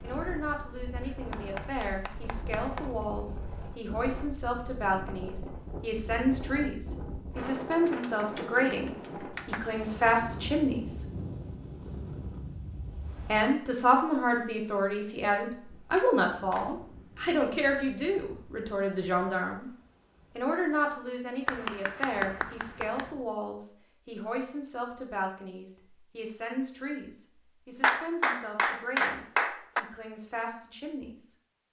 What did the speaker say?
In order not to lose anything of the affair, he scales the walls, he hoists himself to balconies, he ascends trees, he suspends himself to gratings, he clings fast to chimneys. And, to soften the heart of the authorities, he added, "I will not fall." "I don't care if you do," retorted the gendarme. In order not to lose anything of the affair, he scales the walls, he hoists himself to balconies, he ascends trees, he suspends himself to gratings, he clings fast to chimneys.